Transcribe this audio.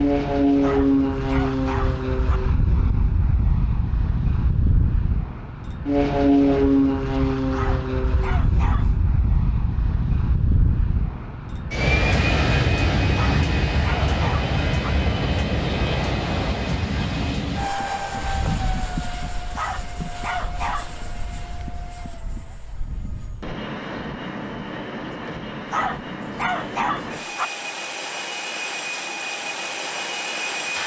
(no speech)